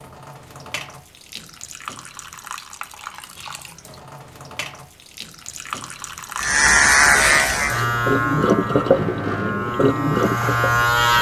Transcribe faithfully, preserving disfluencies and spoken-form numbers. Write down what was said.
(no speech)